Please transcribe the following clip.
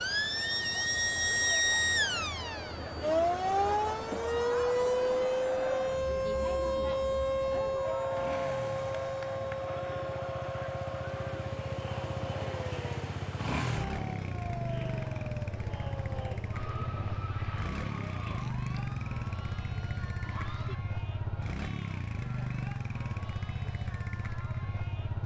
(no speech)